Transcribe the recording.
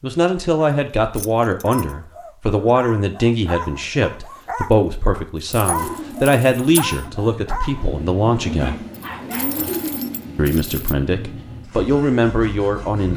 It was not until I had got the water under, for the water in the dinghy had been shipped, the boat was perfectly sound, that I had leisure to look at the people in the launch again. Mr. Prendick, but you'll remember your